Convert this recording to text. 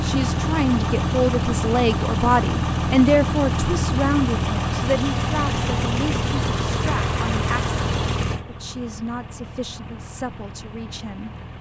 she is trying to get hold of his leg or body, and therefore twists round with him so that he flaps like a loose piece of strap on an axle, but she is not sufficiently supple to reach him.